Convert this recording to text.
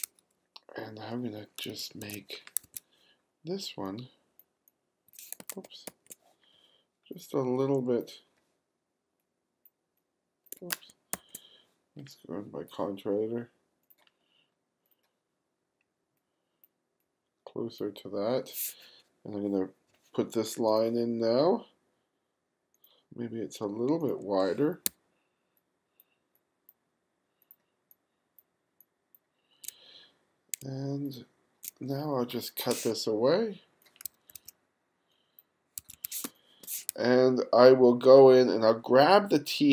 And I'm going to just make this one, oops, just a little bit, oops, let's go into my contour editor, closer to that, and I'm going to put this line in now. Maybe it's a little bit wider. And now I'll just cut this away. And I will go in and I'll grab the T